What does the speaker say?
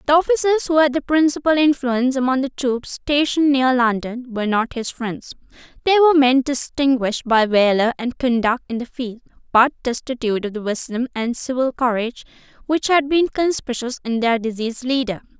The officers who had the principal influence among the troops stationed near London were not his friends. They were men distinguished by valor and conduct in the field, but destitute of the wisdom and civil courage which had been conspicuous in their deceased leader.